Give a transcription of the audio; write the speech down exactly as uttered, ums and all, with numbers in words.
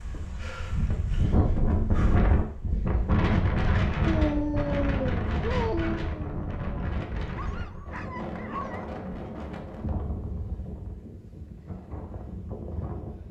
(no speech)